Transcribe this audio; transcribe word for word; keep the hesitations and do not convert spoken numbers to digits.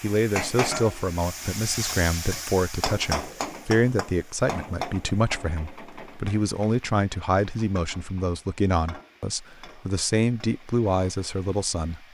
He lay there so still for a moment that Missus Graham bent forward to touch him, fearing that the excitement might be too much for him. But he was only trying to hide his emotion from those looking on, with the same deep blue eyes as her little son.